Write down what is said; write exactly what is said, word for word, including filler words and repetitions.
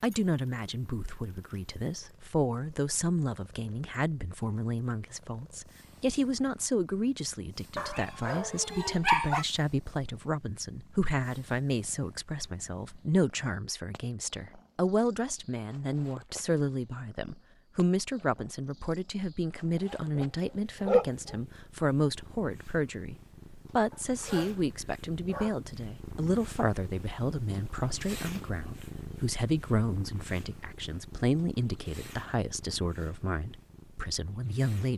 I do not imagine Booth would have agreed to this, for, though some love of gaming had been formerly among his faults, yet he was not so egregiously addicted to that vice as to be tempted by the shabby plight of Robinson, who had, if I may so express myself, no charms for a gamester. A well-dressed man then walked surlily by them, whom Mister Robinson reported to have been committed on an indictment found against him for a most horrid perjury. But, says he, we expect him to be bailed today. A little farther they beheld a man prostrate on the ground, whose heavy groans and frantic actions plainly indicated the highest disorder of mind. Prison when the young lady